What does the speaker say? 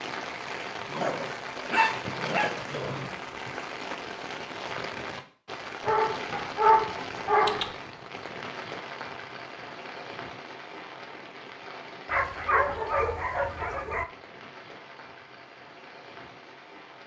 (no speech)